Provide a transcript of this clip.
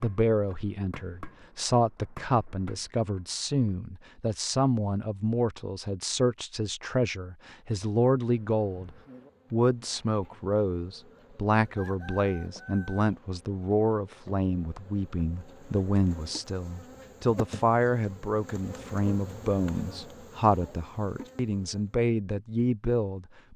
The barrow he entered, sought the cup, and discovered soon that someone of mortals had searched his treasure, his lordly gold. Wood smoke rose, black over blaze, and blent was the roar of flame with weeping. The wind was still, till the fire had broken the frame of bones, hot at the heart. Greetings and bade that ye build